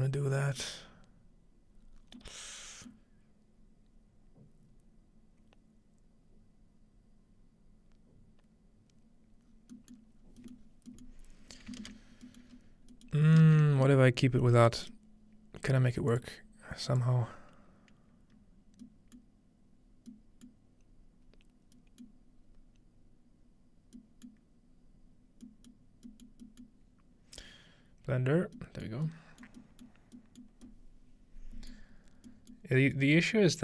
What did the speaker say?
I'm gonna do that. What if I keep it without? Can I make it work somehow? Blender, there we go. The issue is that